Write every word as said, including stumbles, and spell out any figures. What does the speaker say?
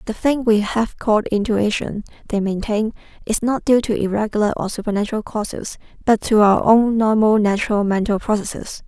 The thing we have called intuition, they maintain, is not due to irregular or supernatural causes, but to our own normal natural mental processes.